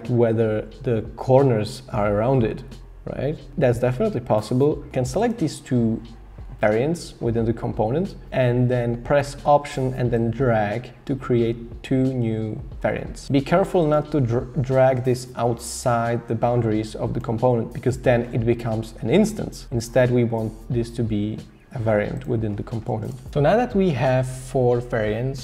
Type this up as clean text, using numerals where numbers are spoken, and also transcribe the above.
whether the corners are rounded, right? That's definitely possible. You can select these two variants within the component and then press Option and then drag to create two new variants. Be careful not to drag this outside the boundaries of the component, because then it becomes an instance. Instead, we want this to be a variant within the component. So now that we have 4 variants,